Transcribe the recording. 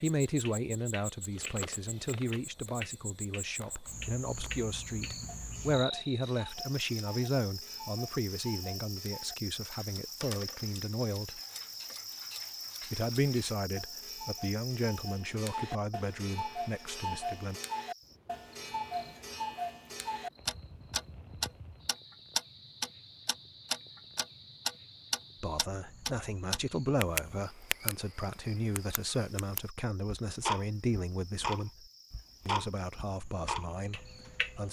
He made his way in and out of these places until he reached a bicycle dealer's shop in an obscure street, whereat he had left a machine of his own on the previous evening under the excuse of having it thoroughly cleaned and oiled. It had been decided that the young gentleman should occupy the bedroom next to Mr. Glenn. Bother, nothing much, it'll blow over, answered Pratt, who knew that a certain amount of candour was necessary in dealing with this woman. It was about 9:30.